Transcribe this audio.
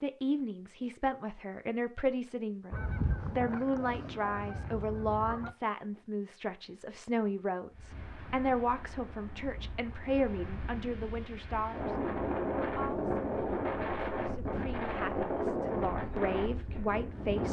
The evenings he spent with her in her pretty sitting room, their moonlight drives over long satin-smooth stretches of snowy roads, and their walks home from church and prayer meeting under the winter stars, all supreme happiness to Laura. Grave, white-faced